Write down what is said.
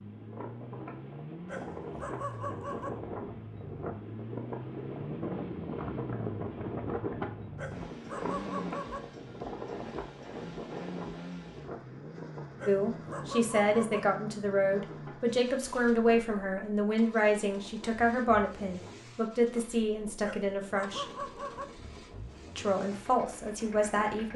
She said as they got into the road, but Jacob squirmed away from her, and the wind rising, she took out her bonnet pin, looked at the sea, and stuck it in afresh. Natural and false as he was that evening.